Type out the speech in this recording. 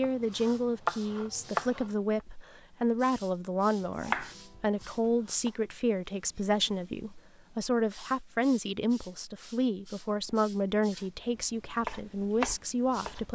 hear the jingle of keys, the flick of the whip, and the rattle of the lawnmower, and a cold, secret fear takes possession of you, a sort of half-frenzied impulse to flee before smug modernity takes you captive and whisks you off to